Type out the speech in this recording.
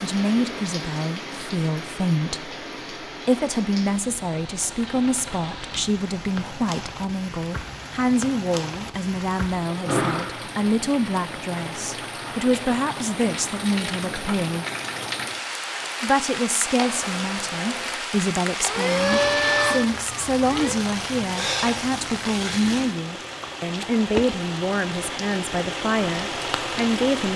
it made Isabel feel faint. If it had been necessary to speak on the spot, she would have been quite unable. Hansi wore, as Madame Mel had said, a little black dress. It was perhaps this that made her look pale. "But it will scarcely matter," Isabel explained, "since, so long as you are here, I can't be cold near you," and bade him warm his hands by the fire, and gave him